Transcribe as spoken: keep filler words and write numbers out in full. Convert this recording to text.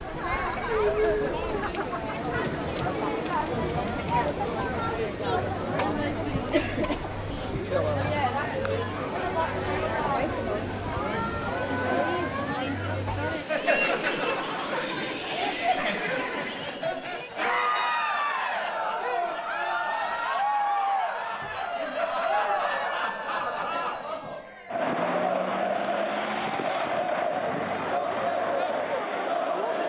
(no speech)